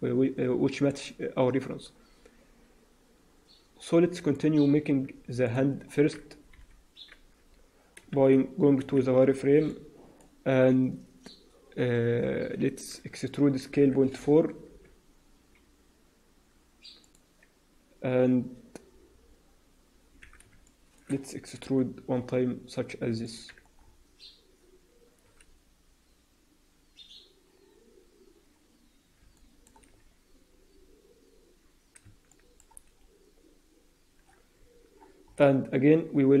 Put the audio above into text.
which match our reference. So let's continue making the hand first by going to the wireframe and let's extrude scale 0.4 and let's extrude one time such as this. And again we will